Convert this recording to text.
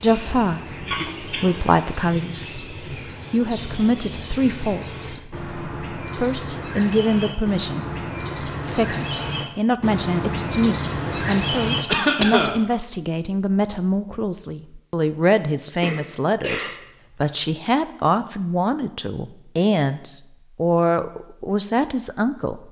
"Ja'afar," replied the Caliph, "you have committed 3 faults. First, in giving the permission; second, in not mentioning it to me; and third, in not investigating the matter more closely." She read his famous letters, but she had often wanted to, or was that his uncle?